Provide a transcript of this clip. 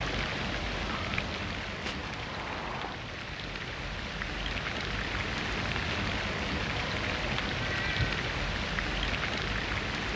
(no speech)